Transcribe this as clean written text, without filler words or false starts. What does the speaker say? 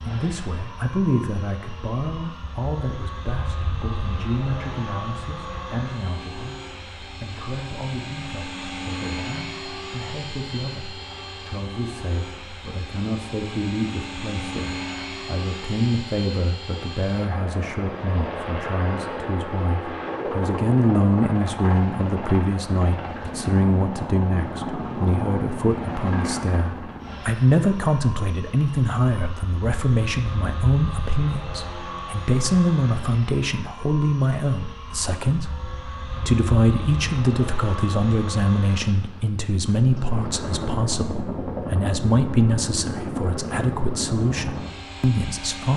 In this way, I believe that I could borrow all that was best both in geometric analysis and in algebra, and correct all the defects of the one and help with the other. Charles is safe, but I cannot safely leave this place, sir. I retain the favour that the bearer has a short note from Charles to his wife. I was again alone in this room of the previous night, considering what to do next, when he heard a foot upon the stair. I've never contemplated anything higher than the reformation of my own opinions, and basing them on a foundation wholly my own. Second, to divide each of the difficulties under examination into as many parts as possible, and as might be necessary for its adequate solution. As far